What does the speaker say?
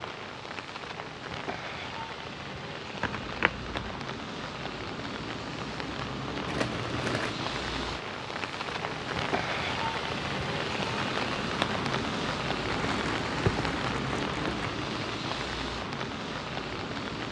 (no speech)